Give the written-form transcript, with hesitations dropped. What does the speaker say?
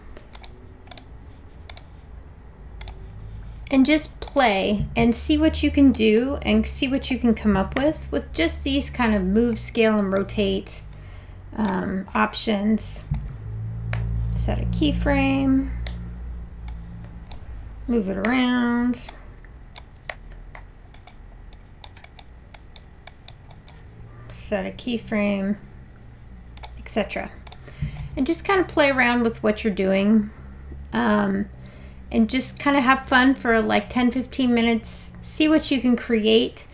And just play and see what you can do and see what you can come up with just these kind of move, scale, and rotate options. Set a keyframe, move it around. Set a keyframe, etc. And just kind of play around with what you're doing. And just kind of have fun for like 10-15 minutes. See what you can create.